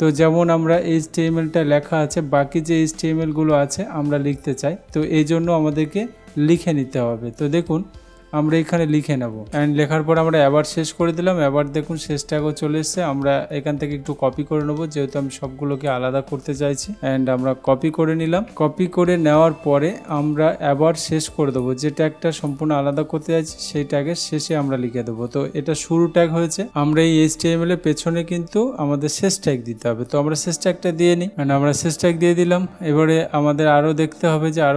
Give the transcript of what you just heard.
তো যেমন আমরা HTML-টা লেখা আছে, বাকি যে HTML-গুলো আছে আমরা লিখতে চাই, তো এই জন্য আমাদেরকে লিখে নিতে হবে। তো দেখুন আমরা এখানে লিখে নেব, অ্যান্ড লেখার পর আমরা আবার শেষ করে দিলাম। এবার দেখুন শেষটাও চলে এসছে। আমরা এখান থেকে একটু কপি করে নেব, যেহেতু আমি সবগুলোকে আলাদা করতে চাইছি। অ্যান্ড আমরা কপি করে নিলাম। কপি করে নেওয়ার পরে আমরা আবার শেষ করে দেবো, যে ট্যাগটা সম্পূর্ণ আলাদা করতে চাইছি সেই ট্যাগের শেষে আমরা লিখে দেবো। তো এটা শুরু ট্যাগ হয়েছে, আমরা এই HTML-এর পেছনে কিন্তু আমাদের শেষ ট্যাগ দিতে হবে। তো আমরা শেষ ট্যাগটা দিয়ে নিই, আমরা শেষ ট্যাগ দিয়ে দিলাম। এবারে আমাদের আরও দেখতে হবে যে